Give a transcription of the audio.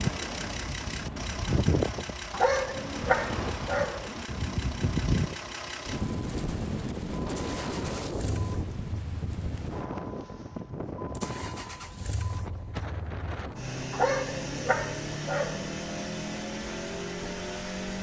(no speech)